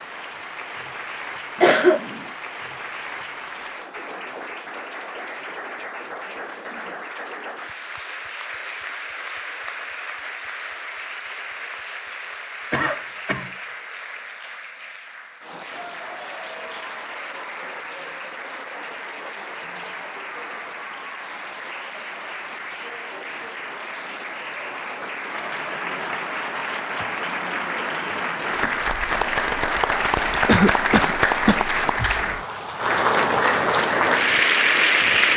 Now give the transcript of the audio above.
(no speech)